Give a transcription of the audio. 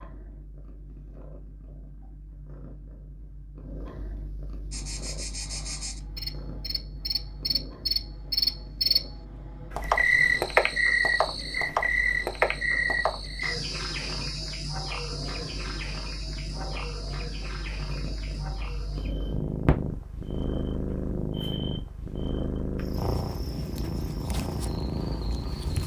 (no speech)